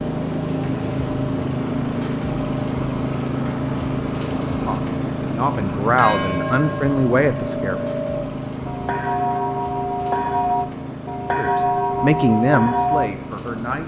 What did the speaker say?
He often growled in an unfriendly way at the scarecrow, making them slave for her night